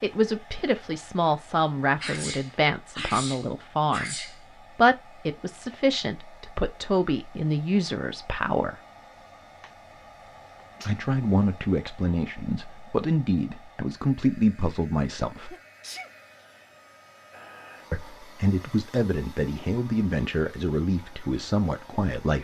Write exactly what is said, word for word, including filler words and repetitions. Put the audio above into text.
It was a pitifully small sum Raffin would advance upon the little farm, but it was sufficient to put Toby in the usurer's power. I tried one or two explanations, but indeed I was completely puzzled myself. And it was evident that he hailed the adventure as a relief to his somewhat quiet life.